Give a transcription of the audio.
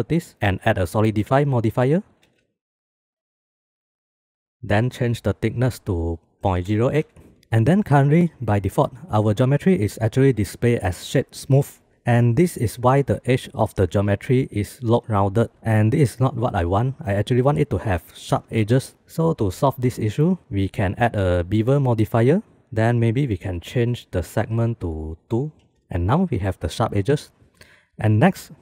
this and add a solidify modifier. Then change the thickness to 0.08. And then currently, by default, our geometry is actually displayed as shade smooth. And this is why the edge of the geometry is log rounded. And this is not what I want. I actually want it to have sharp edges. So to solve this issue, we can add a bevel modifier. Then maybe we can change the segment to 2. And now we have the sharp edges. And next,